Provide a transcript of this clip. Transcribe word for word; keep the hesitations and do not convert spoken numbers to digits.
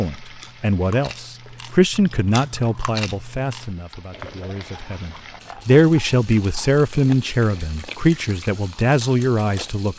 And what else? Christian could not tell Pliable fast enough about the glories of heaven. There we shall be with seraphim and cherubim, creatures that will dazzle your eyes to look